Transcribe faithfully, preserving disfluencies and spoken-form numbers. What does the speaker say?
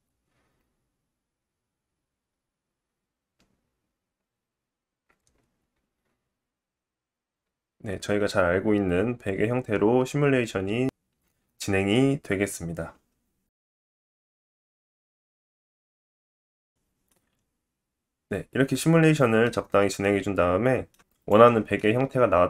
네, 저희가 잘 알고 있는 베개 형태로 시뮬레이션이 진행이 되겠습니다. 네, 이렇게 시뮬레이션을 적당히 진행해 준 다음에 원하는 베개 형태가 나왔